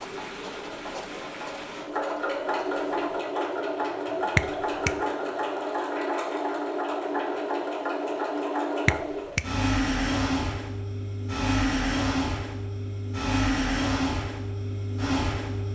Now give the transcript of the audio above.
(no speech)